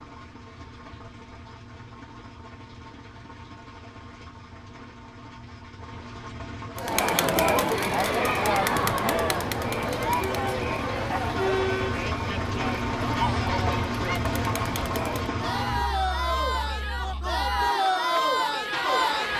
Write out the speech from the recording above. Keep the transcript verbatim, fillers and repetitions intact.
(no speech)